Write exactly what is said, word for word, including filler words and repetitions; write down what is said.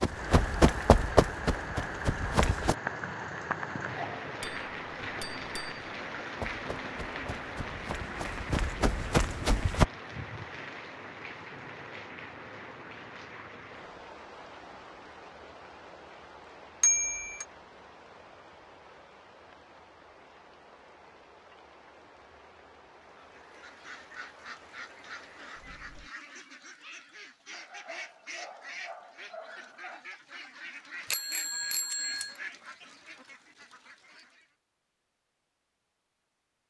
(no speech)